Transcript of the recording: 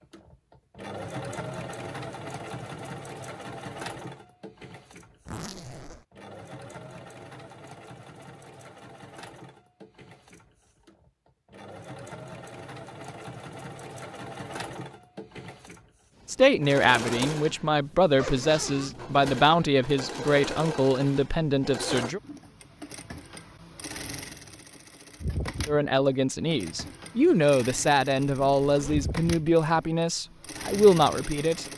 Estate near Aberdeen, which my brother possesses by the bounty of his great uncle, independent of Sir George, and elegance and ease. You know the sad end of all Leslie's connubial happiness. I will not repeat it.